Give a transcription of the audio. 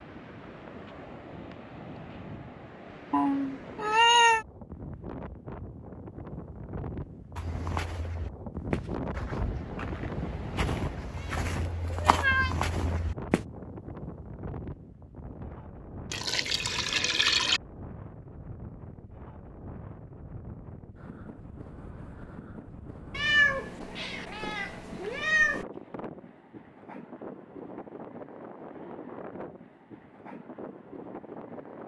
(no speech)